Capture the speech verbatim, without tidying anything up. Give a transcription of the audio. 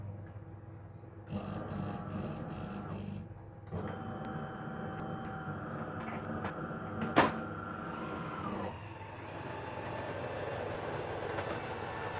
(no speech)